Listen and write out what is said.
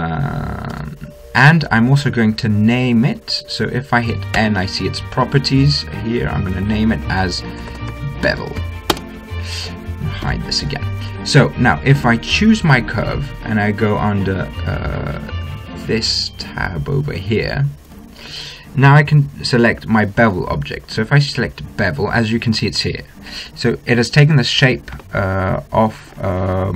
And I'm also going to name it. So if I hit N, I see its properties here. I'm going to name it as bevel. Hide this again. So now if I choose my curve and I go under this tab over here, now I can select my bevel object. So if I select bevel, as you can see, it's here. So it has taken the shape of